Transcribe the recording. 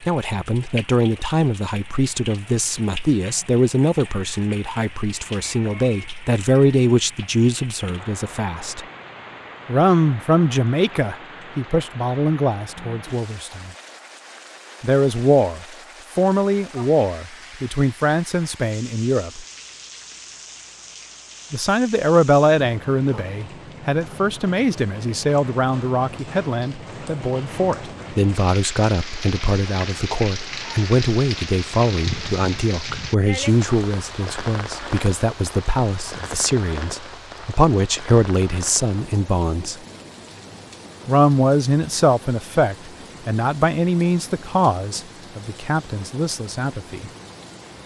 Now it happened that during the time of the high priesthood of this Matthias, there was another person made high priest for a single day, that very day which the Jews observed as a fast. Rum from Jamaica. He pushed bottle and glass towards Wolverstone. There is war, formally war, between France and Spain in Europe. The sign of the Arabella at anchor in the bay had at first amazed him as he sailed round the rocky headland that bore the fort. Then Varus got up and departed out of the court, and went away the day following to Antioch, where his usual residence was, because that was the palace of the Syrians, upon which Herod laid his son in bonds. Rum was in itself an effect, and not by any means the cause, of the captain's listless apathy.